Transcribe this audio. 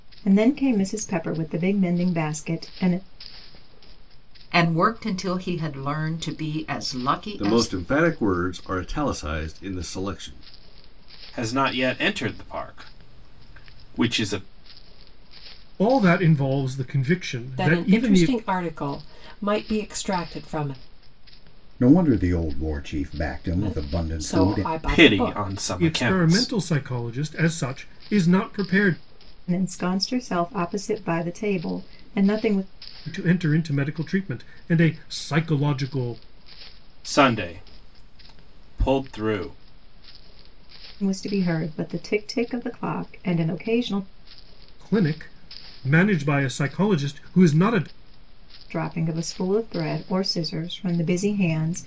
And then came Mrs. Pepper with the big mending basket, and worked until he had learned to be as lucky as... The most emphatic words are italicized in the selection. Has not yet entered the park, which is a... All that involves the conviction that an interesting article might be extracted from it. No wonder the old war chief backed him with abundant food. Pity on some accounts. The experimental psychologist, as such, is not prepared. And ensconced herself opposite by the table, and nothing with... to enter into medical treatment and a psychological... Sunday. Pulled through. Was to be heard but the tick-tick of the clock and an occasional... clinic, managed by a psychologist who is not a... dropping of a spool of thread or scissors from the busy hands